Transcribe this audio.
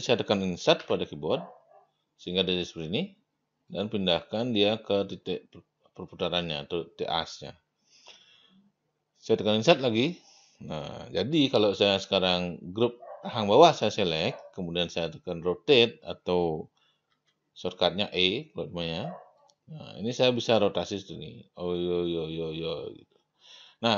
Saya tekan insert pada keyboard sehingga dia seperti ini dan pindahkan dia ke titik perputarannya atau titik asnya. Saya tekan insert lagi. Nah, jadi kalau saya sekarang grup hang bawah saya select, kemudian saya tekan rotate atau shortcutnya E kalau namanya. Nah, ini saya bisa rotasi seperti ini. Gitu. Nah,